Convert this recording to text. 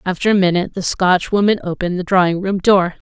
After a minute, the Scotch woman opened the drawing room door.